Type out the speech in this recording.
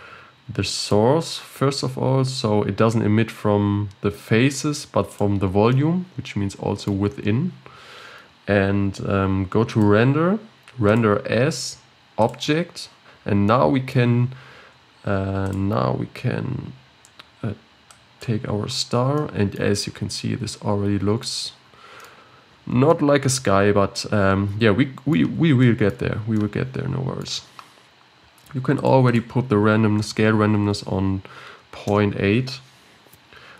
the source first of all, so it doesn't emit from the phases but from the volume, which means also within. And go to render as object, and now we can take our star, and as you can see, this already looks not like a sky, but yeah, we will get there. We will get there, no worries. You can already put the scale randomness on 0.8.